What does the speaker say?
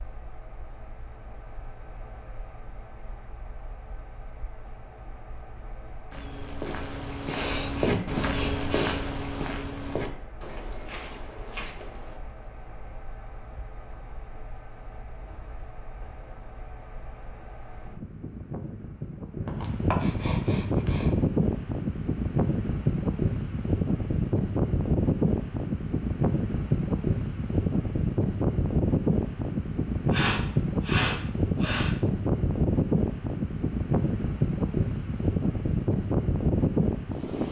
(no speech)